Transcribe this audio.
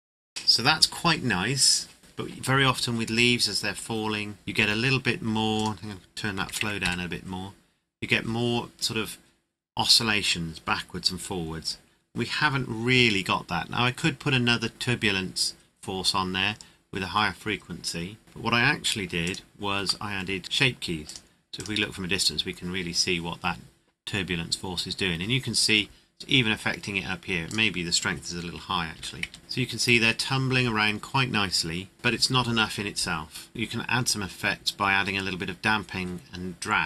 So that's quite nice, but very often with leaves as they're falling, you get a little bit more, I'm going to turn that flow down a bit more, you get more sort of oscillations backwards and forwards. We haven't really got that. Now I could put another turbulence force on there with a higher frequency, but what I actually did was I added shape keys. So if we look from a distance we can really see what that turbulence force is doing, and you can see it's even affecting it up here. Maybe the strength is a little high actually. So you can see they're tumbling around quite nicely, but it's not enough in itself. You can add some effects by adding a little bit of damping and drag.